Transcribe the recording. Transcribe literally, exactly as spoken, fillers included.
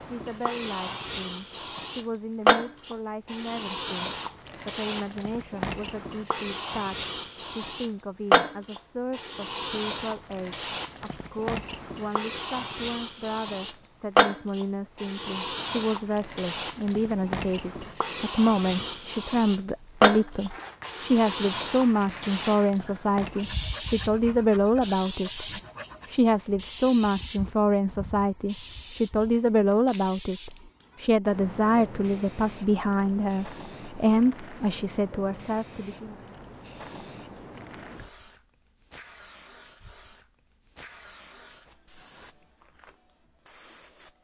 Isabel liked him. She was in the mood for liking everything, but her imagination was a bit detached to think of him as a source of spiritual aid. Of course, one looks up to one's brother, said Miss Molyneux simply. She was restless and even agitated. At moments, she trembled a little. She has lived so much in foreign society. She told Isabel all about it. She has lived so much in foreign society. She told Isabel all about it. She had a desire to leave the past behind her, and, as she said to herself, to begin.